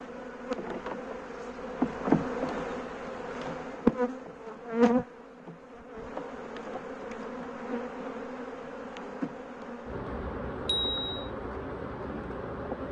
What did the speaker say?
(no speech)